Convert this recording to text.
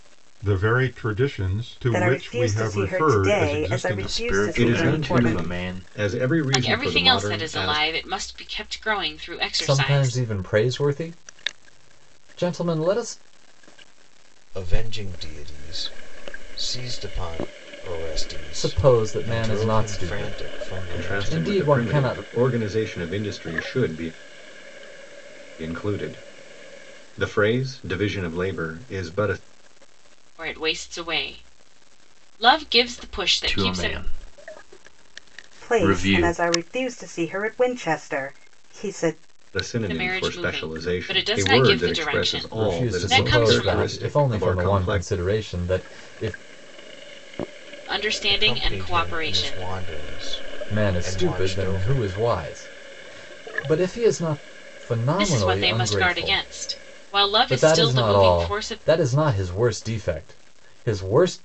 The very traditions to which we have referred as existing spiritual of man, as every reason like everything else that is alive, it must be kept growing through exercise. Sometimes even praiseworthy. Gentlemen, let us... Avenging deities seized upon Orestes. Suppose that man is not stupid. Indeed, one cannot... Organization of industry should be included. The phrase, division of labor, is but a... Or it wastes away. Love gives the push that keeps it... Place, review. And as I refused to see her at Winchester, he said... The synonym for specialization, but it does not give the direction. All that comes from that, if only from the one consideration that if... Understanding and cooperation. Man is stupid, then who is wise? But if he is not phenomenally this is what they must guard against. While love is still the moving force of... That is not his worst defect. His worst